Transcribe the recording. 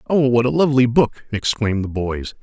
"Oh, what a lovely book!" exclaimed the boys.